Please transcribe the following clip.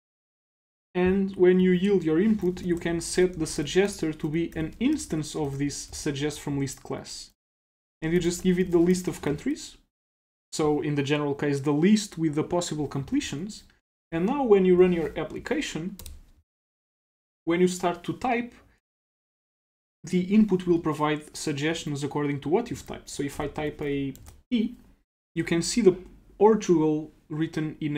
And when you yield your input, you can set the suggester to be an instance of this suggest from list class. And you just give it the list of countries. So in the general case, the list with the possible completions. And now when you run your application, when you start to type, the input will provide suggestions according to what you've typed. So if I type a E, you can see the Portugal written in